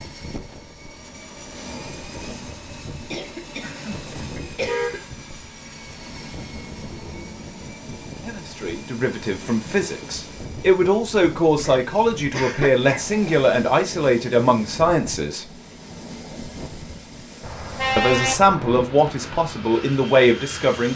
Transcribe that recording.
Chemistry, derivative from physics. It would also cause psychology to appear less singular and isolated among sciences. As a sample of what is possible in the way of discovering